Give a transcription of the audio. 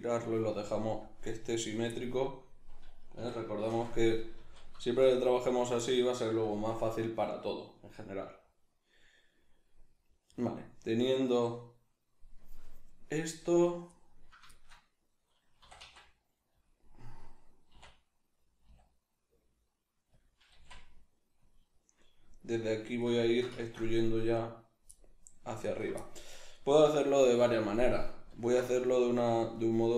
girarlo y lo dejamos que esté simétrico. Recordemos que siempre que trabajemos así va a ser luego más fácil para todo en general. Vale, teniendo esto, desde aquí voy a ir extruyendo ya hacia arriba. Puedo hacerlo de varias maneras. Voy a hacerlo de un modo